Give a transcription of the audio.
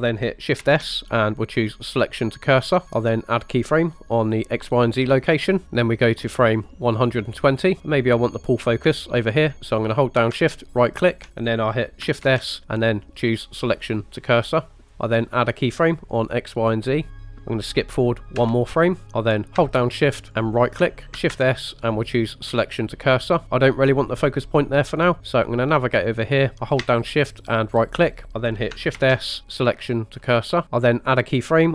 Then hit Shift S and we'll choose selection to cursor. I'll then add keyframe on the X, Y and Z location. Then we go to frame 120. Maybe I want the pull focus over here, so I'm going to hold down Shift, right click, and then I'll hit Shift S and then choose selection to cursor. I'll then add a keyframe on X, Y and Z. I'm going to skip forward one more frame. I'll then hold down Shift and right click, Shift S, and we'll choose selection to cursor. I don't really want the focus point there for now, so I'm going to navigate over here. I'll hold down Shift and right click. I'll then hit Shift S, selection to cursor. I'll then add a keyframe